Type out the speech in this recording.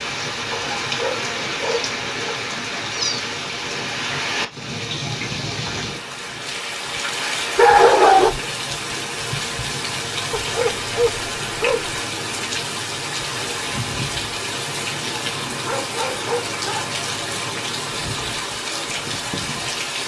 (no speech)